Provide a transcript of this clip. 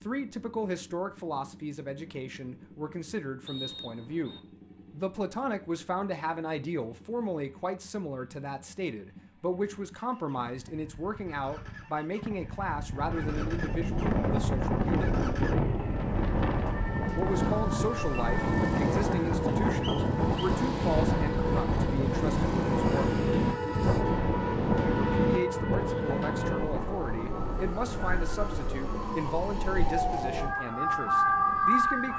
3 typical historic philosophies of education were considered from this point of view. The Platonic was found to have an ideal formally quite similar to that stated, but which was compromised in its working out by making a class rather than an individual the social unit. What was called social life, existing institutions, were too false and corrupt to be entrusted with this work. It repudiates the principle of external authority. It must find a substitute in voluntary disposition and interest. These can be